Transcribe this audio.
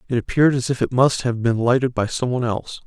It appeared as if it must have been lighted by someone else.